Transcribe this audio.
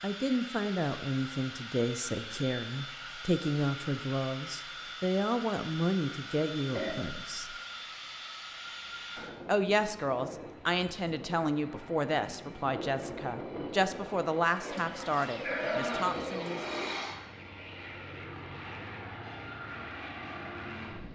"I didn't find out anything today," said Carrie, taking off her gloves. "They all want money to get you a place." "Oh yes, girls, I intended telling you before this," replied Jessica. "Just before the last half started, Miss Thompson used..."